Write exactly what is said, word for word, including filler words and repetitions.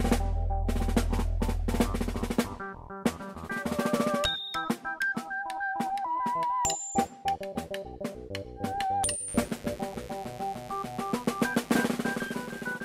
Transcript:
(no speech)